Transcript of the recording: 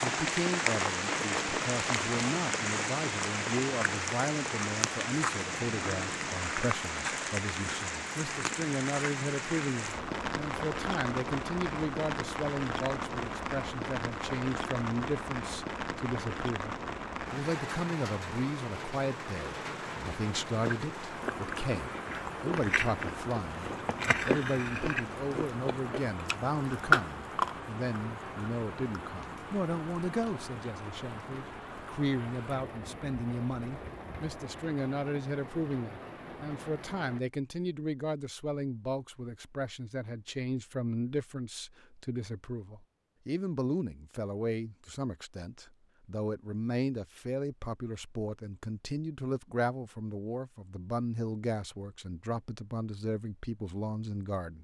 It became evident these precautions were not inadvisable in view of the violent demand for any sort of photograph or impressions of his machine. Mr. Stringer nodded his head approvingly, and for a time they continued to regard the swelling bulks with expressions that had changed from indifference to disapproval. It was like the coming of a breeze on a quiet day. Nothing started it, it came. Everybody talked of flying. Everybody repeated over and over again, bound to come. And then, it didn't come. "No, I don't want to go," said Jessie sharply, "queering about and spending your money." Mr. Stringer nodded his head approvingly, and for a time they continued to regard the swelling bulks with expressions that had changed from indifference to disapproval. Even ballooning fell away to some extent, though it remained a fairly popular sport and continued to lift gravel from the wharf of the Bun Hill Gas Works and drop it upon deserving people's lawns and gardens.